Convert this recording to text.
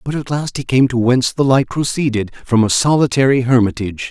But at last he came to whence the light proceeded, from a solitary hermitage.